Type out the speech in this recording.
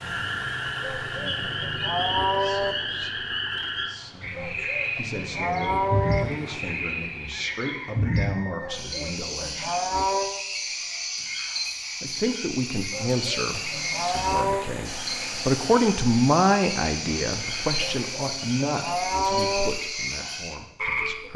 He said slowly, holding his finger and making straight up and down marks with the window ledge. I think that we can answer, said Barbicane, but according to my idea, the question ought not to be put in that form.